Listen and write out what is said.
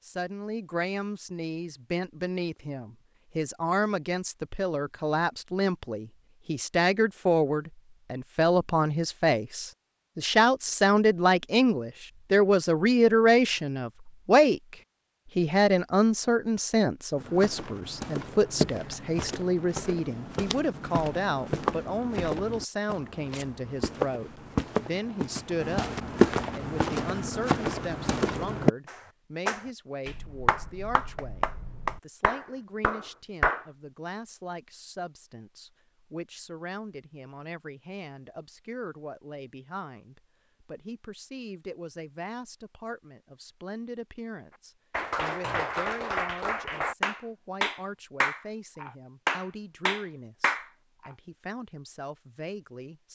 Suddenly Graham's knees bent beneath him. His arm against the pillar collapsed limply. He staggered forward and fell upon his face. The shouts sounded like English. There was a reiteration of "Wake!" He had an uncertain sense of whispers and footsteps hastily receding. He would have called out, but only a little sound came into his throat. Then he stood up, and with the uncertain steps of a drunkard, made his way towards the archway. The slightly greenish tint of the glass-like substance which surrounded him on every hand obscured what lay behind, but he perceived it was a vast apartment of splendid appearance, and with a very large and simple white archway facing him, cloudy dreariness, and he found himself vaguely